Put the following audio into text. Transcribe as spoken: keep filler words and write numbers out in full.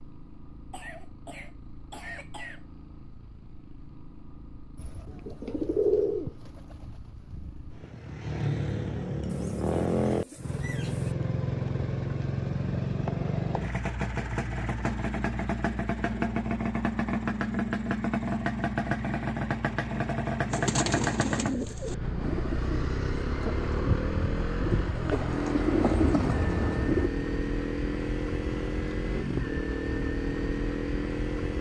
(no speech)